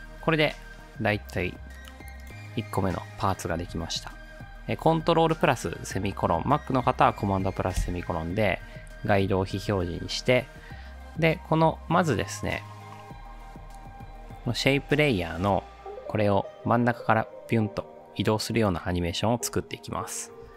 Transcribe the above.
これでだいたい1個目のパーツができました。コントロールプラスセミコロン、Mac の方はコマンドプラスセミコロンでガイドを非表示にして、で、まずですね、シェイプレイヤーのこれを真ん中からビュンと移動するようなアニメーションを作っていきます。